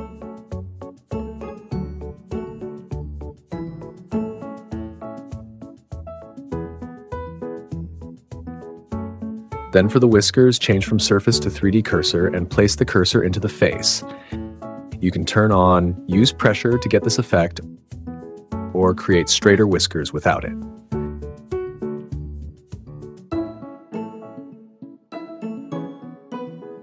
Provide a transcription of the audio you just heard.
Then for the whiskers, change from surface to 3D cursor and place the cursor into the face. You can turn on use pressure to get this effect, or create straighter whiskers without it.